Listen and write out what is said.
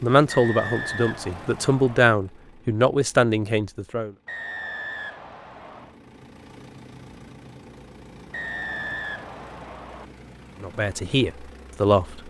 The man told about Humpty Dumpty that tumbled down, who notwithstanding came to the throne. Not bear to hear, the loft.